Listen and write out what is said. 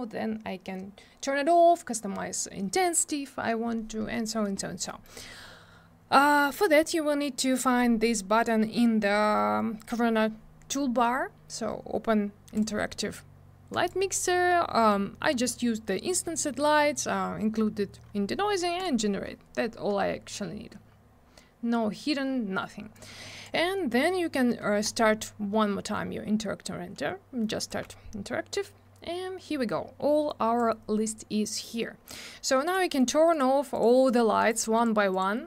then I can turn it off, customize intensity if I want to, and so and so and so. For that you will need to find this button in the Corona toolbar. So open interactive light mixer. I just used the instant set lights included in denoising and generate. That's all I actually need. No hidden, nothing. And then you can start one more time your interactive render. Just start interactive. And here we go. All our list is here. So now you can turn off all the lights one by one.